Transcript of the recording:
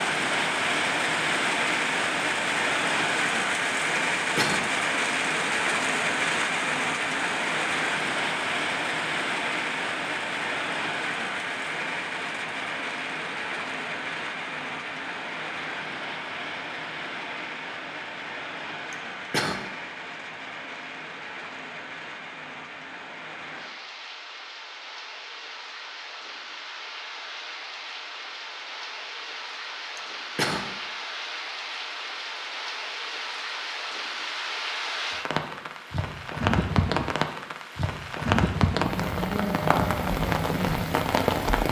(no speech)